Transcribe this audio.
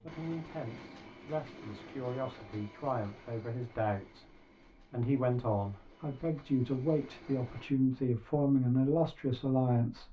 but an intense, restless curiosity triumphed over his doubts, and he went on: "I begged you to wait the opportunity of forming an illustrious alliance.